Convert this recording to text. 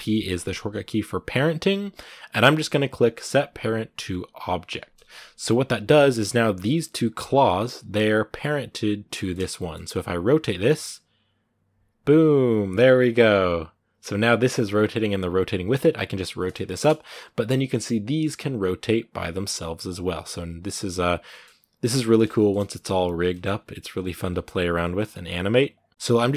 key is the shortcut key for parenting, and I'm just going to click set parent to object. So what that does is now these two claws, they're parented to this one. So if I rotate this, boom, there we go. So now this is rotating and the rotating with it. I can just rotate this up, but then you can see these can rotate by themselves as well. So this is really cool once it's all rigged up. It's really fun to play around with and animate. So I'm